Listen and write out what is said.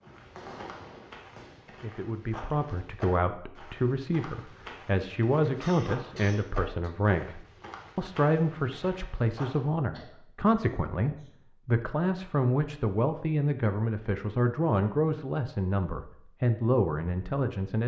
if it would be proper to go out to receive her, as she was a countess and a person of rank, all striving for such places of honor. Consequently, the class from which the wealthy and the government officials are drawn grows less in number and lower in intelligence and